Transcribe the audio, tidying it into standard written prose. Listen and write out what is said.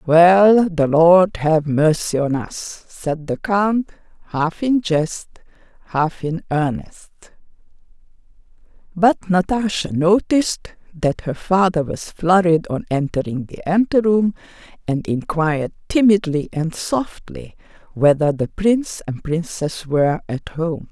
"Well, the Lord have mercy on us," said the Count, half in jest, half in earnest. But Natasha noticed that her father was flurried on entering the anteroom, and inquired timidly and softly whether the prince and princess were at home.